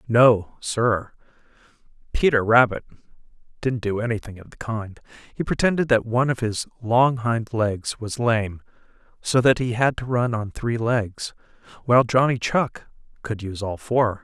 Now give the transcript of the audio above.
No, sir. Peter Rabbit didn't do anything of the kind. He pretended that one of his long hind legs was lame, so that he had to run on 3 legs, while Johnny Chuck could use all 4.